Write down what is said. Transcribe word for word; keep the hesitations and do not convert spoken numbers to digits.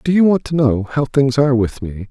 Do you want to know how things are with me?